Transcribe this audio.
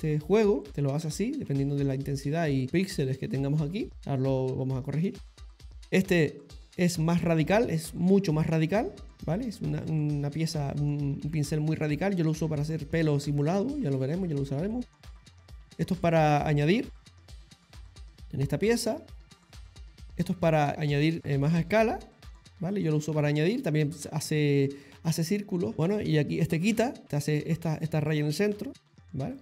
este juego, te lo hace así, dependiendo de la intensidad y píxeles que tengamos aquí. Ahora lo vamos a corregir. Este es más radical, es mucho más radical, ¿vale? Es una pieza, un pincel muy radical. Yo lo uso para hacer pelo simulado, ya lo veremos, ya lo usaremos. Esto es para añadir en esta pieza. Esto es para añadir más a escala, ¿vale? Yo lo uso para añadir, también hace círculos. Bueno, y aquí quita, te hace esta raya en el centro, ¿vale?